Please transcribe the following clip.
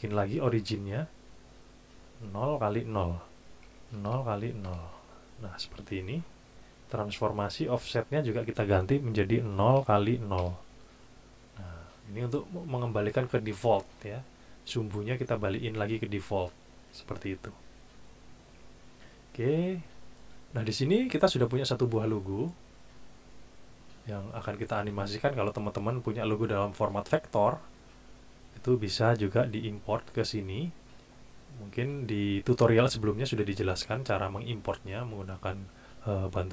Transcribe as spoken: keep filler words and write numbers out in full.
bikin lagi originnya nol kali nol, nol kali nol. Nah seperti ini. Transformasi offsetnya juga kita ganti menjadi nol kali nol. Nah ini untuk mengembalikan ke default ya, sumbunya kita balikin lagi ke default seperti itu. Oke, nah di sini kita sudah punya satu buah logo yang akan kita animasikan. Kalau teman-teman punya logo dalam format vektor, itu bisa juga diimport ke sini. Mungkin di tutorial sebelumnya sudah dijelaskan cara mengimportnya menggunakan uh, bantuan